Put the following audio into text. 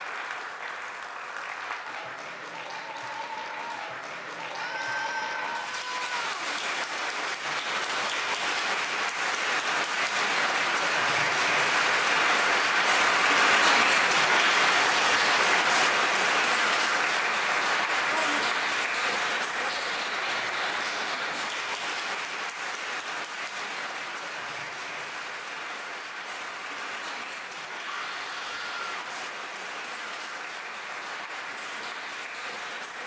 (no speech)